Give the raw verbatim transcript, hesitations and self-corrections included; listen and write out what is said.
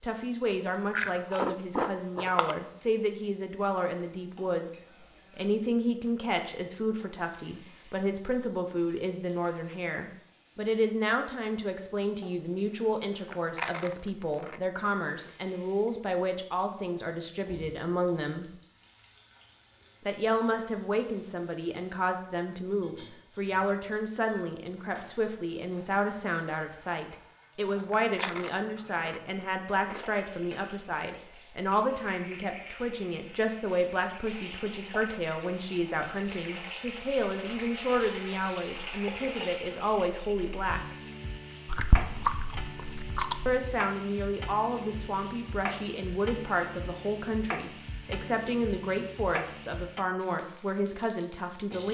Tuffy's ways are much like those of his cousin Yowler, save that he is a dweller in the deep woods. Anything he can catch is food for Tufty, but his principal food is the northern hare. But it is now time to explain to you the mutual intercourse of this people, their commerce, and the rules by which all things are distributed among them. That yell must have wakened somebody and caused them to move, for Yowler turned suddenly and crept swiftly and without a sound out of sight. It was whitish on the underside and had black stripes on the upper side, and all the time he kept twitching it just the way Black Pussy twitches her tail when she is out hunting. His tail is even shorter than Yowler's, and the tip of it is always wholly black. Yowler is found in nearly all of the swampy, brushy, and wooded parts of the whole country, excepting in the great forests of the far north, where his cousin Tufty the